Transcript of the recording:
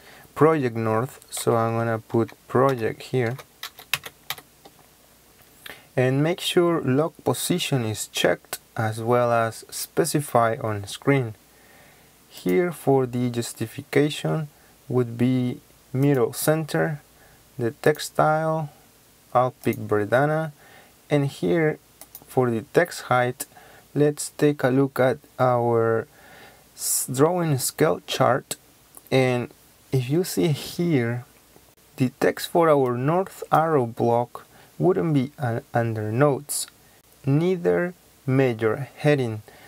project north, so I'm gonna put project here. And make sure lock position is checked, as well as specify on screen. Here for the justification would be middle center, the textile, I'll pick Verdana, and here for the text height, let's take a look at our drawing scale chart. And if you see here, the text for our north arrow block wouldn't be under notes, neither major heading.